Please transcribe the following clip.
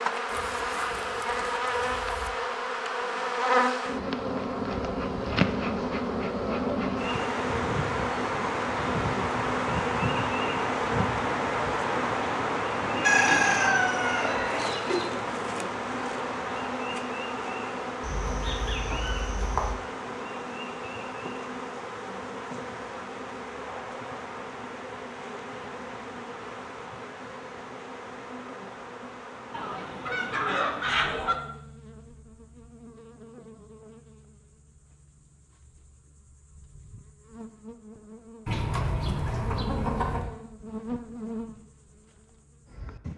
(no speech)